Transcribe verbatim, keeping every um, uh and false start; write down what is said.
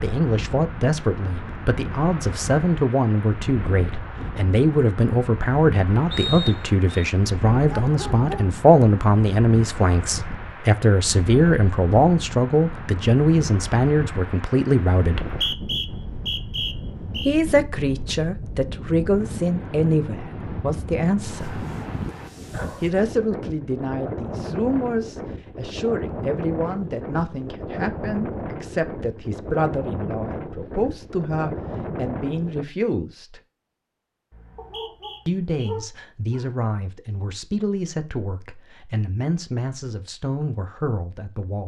The English fought desperately, but the odds of seven to one were too great, and they would have been overpowered had not the other two divisions arrived on the spot and fallen upon the enemy's flanks. After a severe and prolonged struggle, the Genoese and Spaniards were completely routed. "He's a creature that wriggles in anywhere," was the answer. He resolutely denied these rumors, assuring everyone that nothing had happened except that his brother-in-law had proposed to her and been refused. In a few days, these arrived and were speedily set to work, and immense masses of stone were hurled at the wall.